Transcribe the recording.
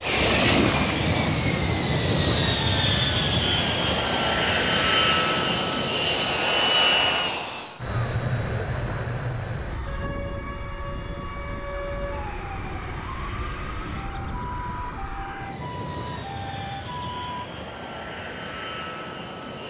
(no speech)